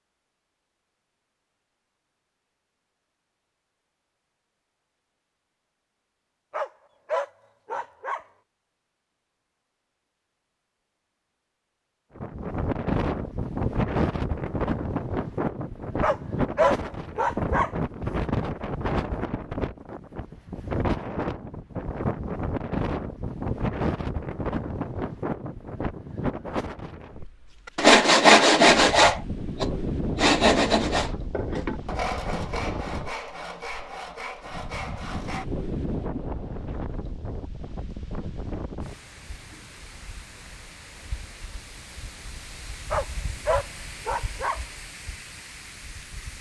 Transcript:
(no speech)